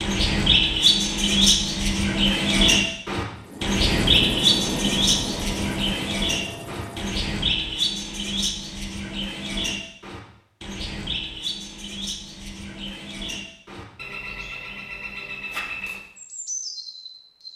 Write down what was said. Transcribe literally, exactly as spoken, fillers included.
(no speech)